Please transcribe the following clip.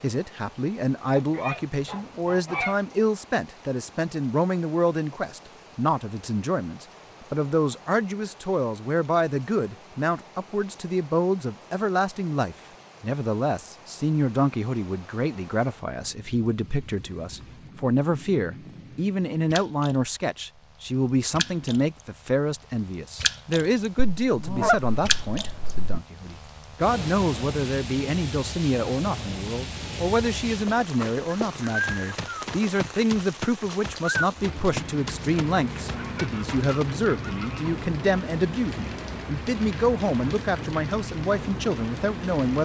Is it, haply, an idle occupation, or is the time ill spent that is spent in roaming the world in quest, not of its enjoyments, but of those arduous toils whereby the good mount upwards to the abodes of everlasting life? Nevertheless, Señor Don Quixote would greatly gratify us if he would depict her to us, for never fear, even in an outline or sketch, she will be something to make the fairest envious." "There is a good deal to be said on that point," said Don Quixote. "God knows whether there be any Dulcinea or not in the world, or whether she is imaginary or not imaginary. These are things the proof of which must not be pushed to extreme lengths. To these you have observed in me do you condemn and abuse me? You bid me go home and look after my house and wife and children without knowing whether